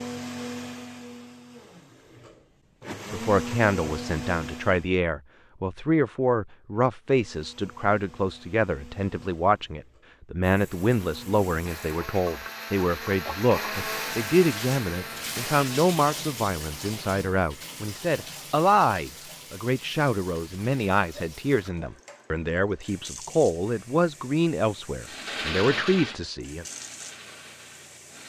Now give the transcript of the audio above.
Before a candle was sent down to try the air, while 3 or 4 rough faces stood crowded close together, attentively watching it, the man at the windlass lowering as they were told. They were afraid to look, but they did examine it, and found no marks of violence inside or out. When he said, "Alive!" a great shout arose, and many eyes had tears in them. And there, with heaps of coal, it was green elsewhere, and there were trees to see,